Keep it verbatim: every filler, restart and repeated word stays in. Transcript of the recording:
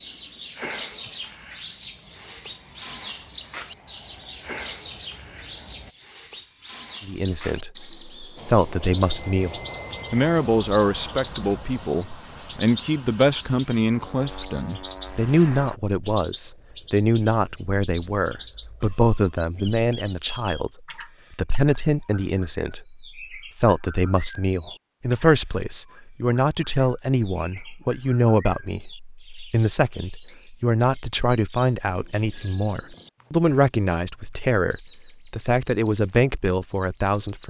The innocent felt that they must kneel. The Marrables are respectable people, and keep the best company in Clifton. They knew not what it was, they knew not where they were, but both of them, the man and the child, the penitent and the innocent, felt that they must kneel. In the first place, you are not to tell anyone what you know about me. In the second, you are not to try to find out anything more. The gentleman recognized with terror the fact that it was a bank bill for a thousand francs.